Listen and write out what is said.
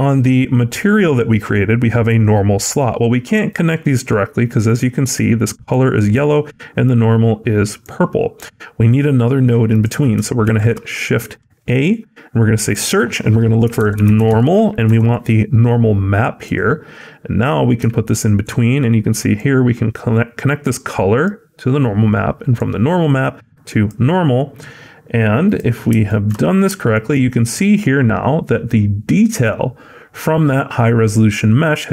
on the material that we created, we have a normal slot. Well, we can't connect these directly because, as you can see, this color is yellow and the normal is purple. We need another node in between. So we're going to hit Shift A, and we're going to say search, and we're going to look for normal, and we want the normal map here. And now we can put this in between, and you can see here we can connect this color to the normal map, and from the normal map to normal. And if we have done this correctly, you can see here now that the detail from that high resolution mesh